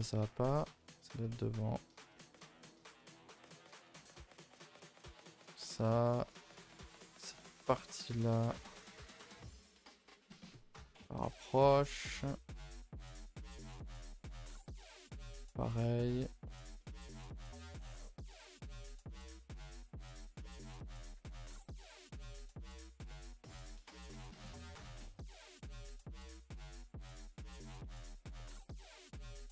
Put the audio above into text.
Ça va pas. Ça doit être devant. Ça. Cette partie-là. Ça rapproche. Pareil.